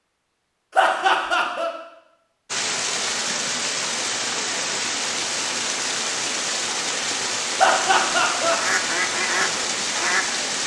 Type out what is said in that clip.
(no speech)